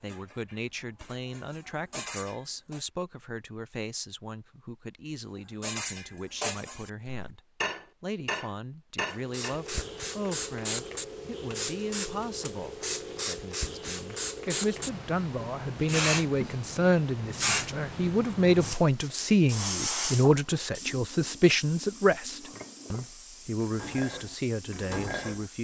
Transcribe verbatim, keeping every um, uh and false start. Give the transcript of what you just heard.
They were good-natured, plain, unattractive girls, who spoke of her to her face as one who could easily do anything to which she might put her hand. Lady Fawn did really love her. "Oh, Frank, it would be impossible," said Missus Dean. "If Mister Dunbar had been in any way concerned in this matter, he would have made a point of seeing you, in order to set your suspicions at rest." "He will refuse to see her to day, as he refused